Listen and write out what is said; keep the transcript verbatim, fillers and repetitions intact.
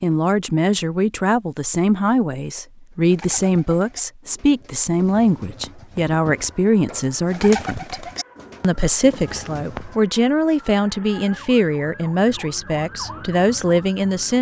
In large measure, we travel the same highways, read the same books, speak the same language, yet our experiences are different. On the Pacific Slope, we're generally found to be inferior in most respects to those living in the